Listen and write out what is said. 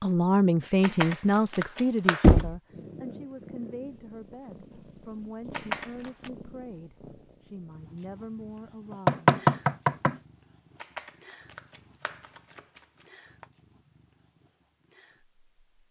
Alarming faintings now succeeded each other, and she was conveyed to her bed, from whence she earnestly prayed she might never more arise.